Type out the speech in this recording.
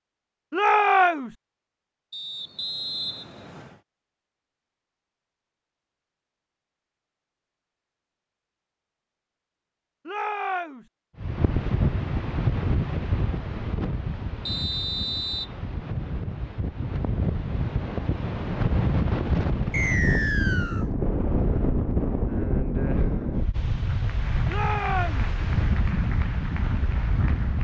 Loose! Loose!